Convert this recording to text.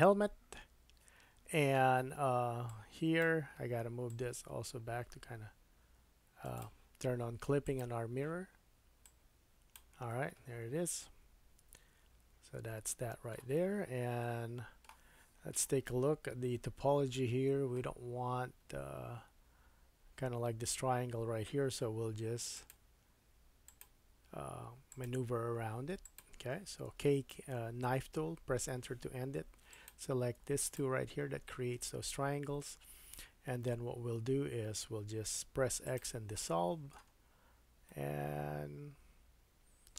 helmet. And here I gotta move this also back to kind of turn on clipping on our mirror. All right, there it is. So that's that right there. And let's take a look at the topology here. We don't want kind of like this triangle right here, so we'll just maneuver around it. Okay, so knife tool, press enter to end it. Select this two right here that creates those triangles, and then what we'll do is we'll just press X and dissolve, and